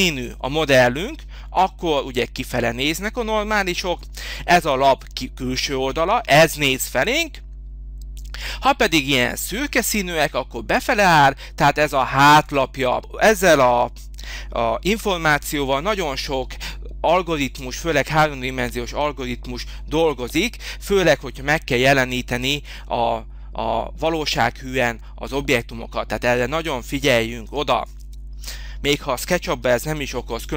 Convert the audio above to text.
színű a modellünk, akkor ugye kifele néznek a normálisok, ez a lap külső oldala, ez néz felénk. Ha pedig ilyen szürke színűek, akkor befele áll, tehát ez a hátlapja. Ezzel a információval nagyon sok algoritmus, főleg háromdimenziós algoritmus dolgozik, főleg, hogyha meg kell jeleníteni a valósághűen az objektumokat, tehát erre nagyon figyeljünk oda. Még ha a SketchUp-ban ez nem is okoz